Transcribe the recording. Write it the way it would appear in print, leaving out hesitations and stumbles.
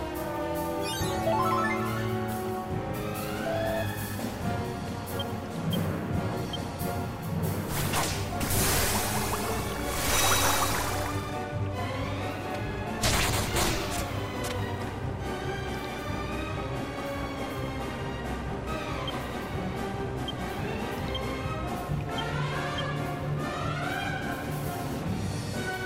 (no speech)